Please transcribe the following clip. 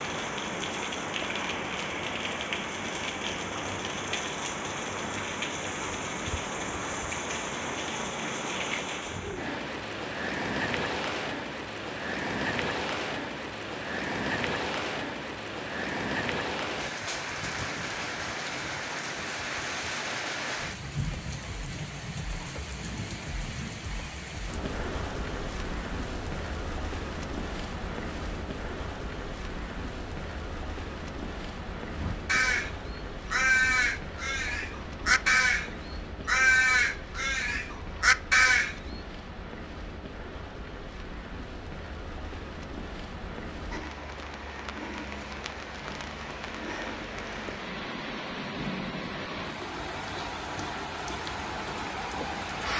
(no speech)